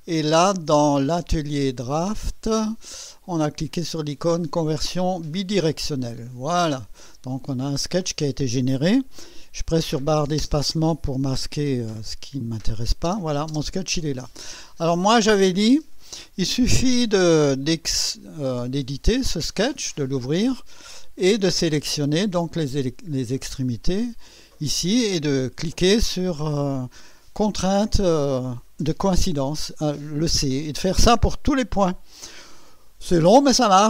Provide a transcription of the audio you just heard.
Et là, dans l'atelier draft, on a cliqué sur l'icône conversion bidirectionnelle. Voilà, donc on a un sketch qui a été généré. Je presse sur barre d'espacement pour masquer ce qui ne m'intéresse pas. Voilà, mon sketch il est là. Alors moi j'avais dit, il suffit d'éditer ce sketch, de l'ouvrir et de sélectionner donc les extrémités ici et de cliquer sur contrainte de coïncidence, le C, et de faire ça pour tous les points. C'est long mais ça marche.